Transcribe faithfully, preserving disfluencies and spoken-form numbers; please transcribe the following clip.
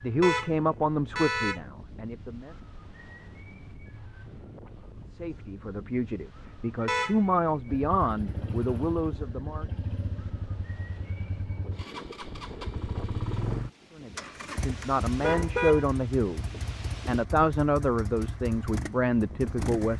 The hills came up on them swiftly now, and if the men... Safety for the fugitive, because two miles beyond were the willows of the marsh. Since not a man showed on the hills, and a thousand other of those things which brand the typical West